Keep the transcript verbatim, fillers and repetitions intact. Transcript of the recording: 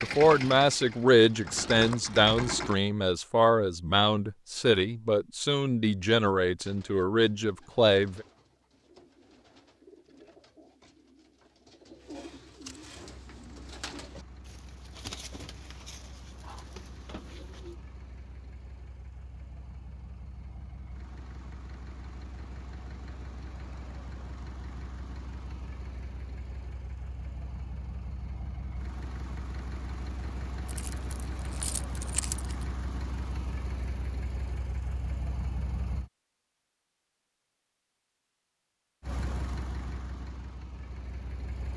The Ford Massac Ridge extends downstream as far as Mound City, but soon degenerates into a ridge of clay.